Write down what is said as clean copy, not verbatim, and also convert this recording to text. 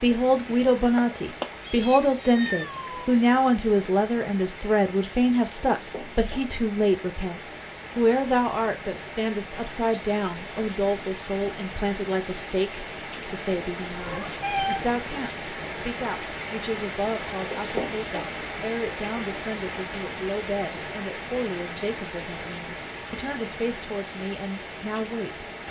Behold Guido Bonatti, behold Osdente, who now unto his leather and his thread would fain have stuck, but he too late repents. Whoe'er thou art that standest upside down, O doleful soul, implanted like a stake, to say thee no more, if thou canst, speak out, which is above called Acapulco, ere it down descendeth into its low bed, and it wholly is vacant of that name. He turned his face towards me, and now wait.